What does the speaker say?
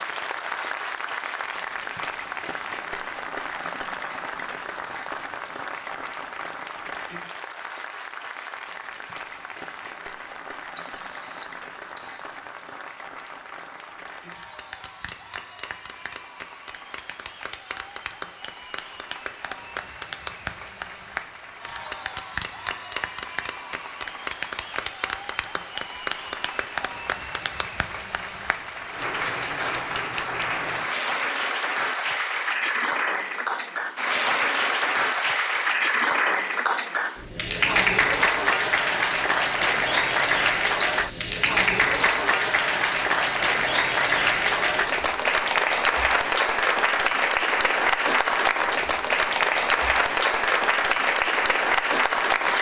(no speech)